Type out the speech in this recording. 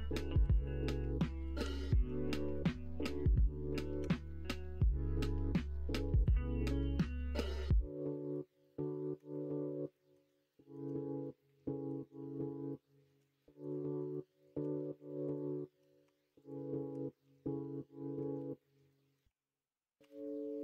(no speech)